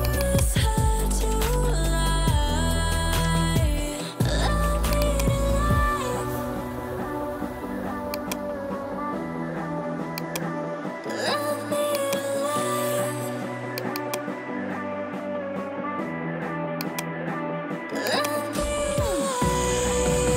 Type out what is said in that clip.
(no speech)